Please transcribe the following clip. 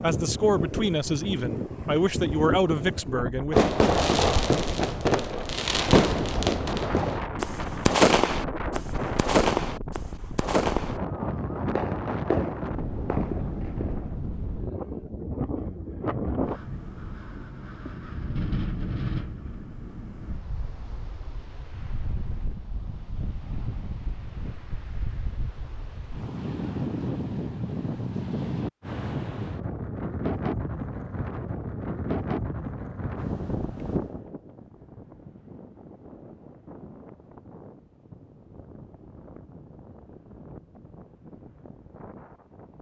As the score between us is even, I wish that you were out of Vicksburg and with